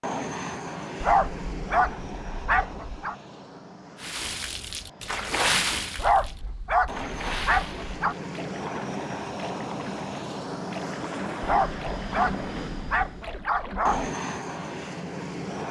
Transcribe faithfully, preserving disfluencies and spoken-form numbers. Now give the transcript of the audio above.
(no speech)